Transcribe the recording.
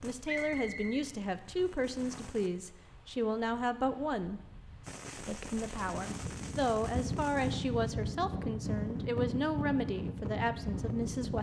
Miss Taylor has been used to have 2 persons to please. She will now have but 1. It's in the power. Though, as far as she was herself concerned, it was no remedy for the absence of Mrs. Weston.